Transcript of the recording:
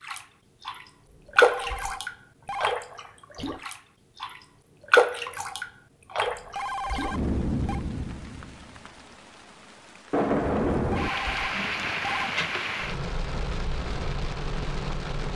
(no speech)